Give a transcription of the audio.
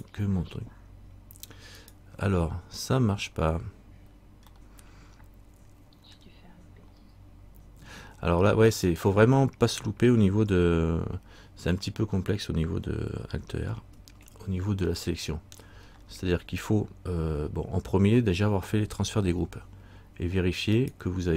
que mon truc. Alors, ça marche pas. Alors là, ouais, il faut vraiment pas se louper au niveau de... C'est un petit peu complexe au niveau de Alt-R, au niveau de la sélection. C'est-à-dire qu'il faut, bon, en premier, déjà avoir fait les transferts des groupes et vérifier que vous avez